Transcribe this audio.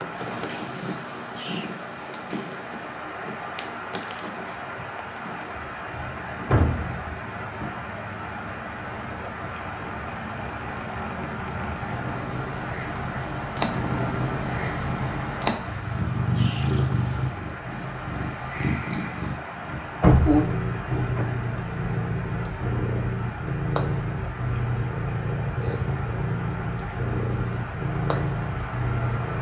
(no speech)